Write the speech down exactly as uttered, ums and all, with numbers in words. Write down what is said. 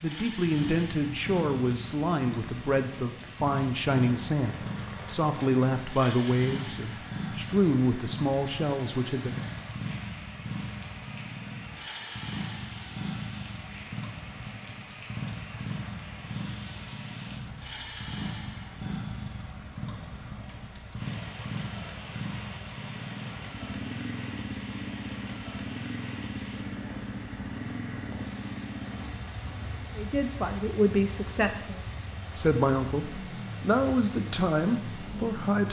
The deeply indented shore was lined with a breadth of fine, shining sand, softly lapped by the waves and strewn with the small shells which had been... did find it would be successful, said my uncle. Now is the time for high